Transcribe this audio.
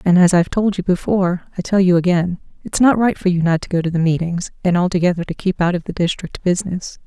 And as I've told you before, I tell you again, it's not right for you not to go to the meetings and altogether to keep out of the district business.